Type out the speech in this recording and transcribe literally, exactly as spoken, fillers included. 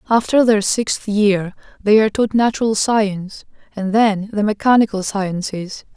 After their sixth year, they are taught natural science, and then the mechanical sciences.